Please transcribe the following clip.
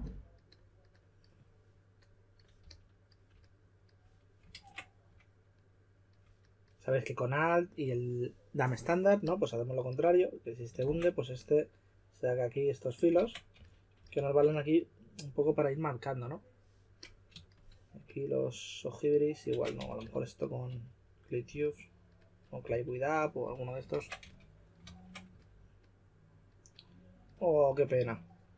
Sabéis que con Alt y el dame estándar, ¿no? Pues hacemos lo contrario, que si este hunde, pues este se haga aquí estos filos, que nos valen aquí un poco para ir marcando, ¿no? Aquí los ojibris, igual no, a lo mejor esto con ClayTubes, o Clay with App, o alguno de estos. Oh, qué pena.